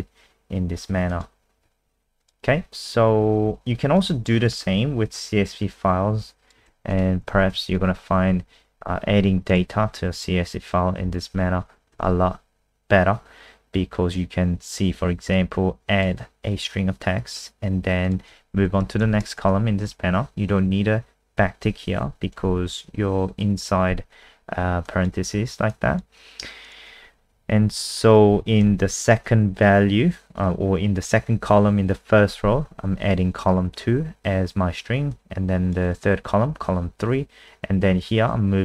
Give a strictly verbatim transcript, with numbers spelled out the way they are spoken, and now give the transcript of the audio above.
in this manner. Okay, so you can also do the same with C S V files, and perhaps you're going to find uh, adding data to a C S V file in this manner a lot better, because you can see, for example, add a string of text and then move on to the next column in this manner. You don't need a backtick here because you're inside uh, parentheses like that. And so in the second value uh, or in the second column in the first row, I'm adding column two as my string, and then the third column, column three, and then here I'm moving